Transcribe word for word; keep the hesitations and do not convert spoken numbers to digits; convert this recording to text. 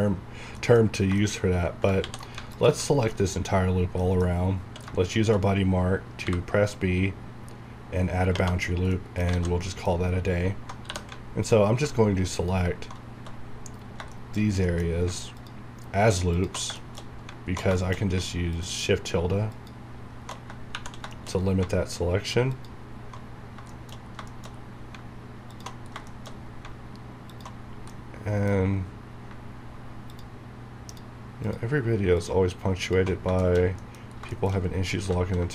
term, term to use for that, but let's select this entire loop all around. Let's use our buddy Mark to press B and add a boundary loop, and we'll just call that a day. And so I'm just going to select these areas as loops because I can just use shift tilde to limit that selection. And you know, every video is always punctuated by people having issues logging into